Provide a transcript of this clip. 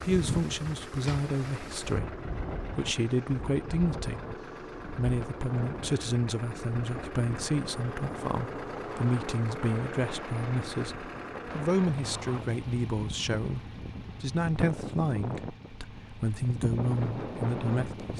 Hugh's function was to preside over history, which he did with great dignity. Many of the prominent citizens of Athens occupying seats on the platform, the meetings being addressed by Messrs. Of Roman history great Libor's shown, it is 9/10 lying when things go wrong in the domestics.